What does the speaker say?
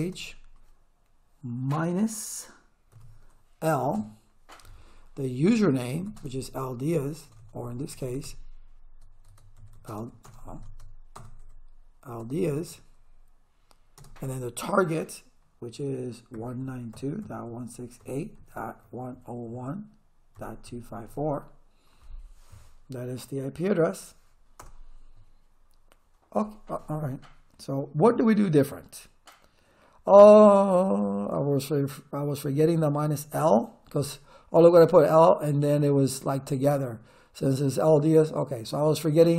H minus L, the username, which is L Diaz, or in this case, L Diaz, and then the target, which is 192.168.101.254. That is the IP address. Okay, all right. So what do we do different? Oh, I was forgetting the minus L, because look what I put L and then it was like together. Since it's L Diaz, okay, so I was forgetting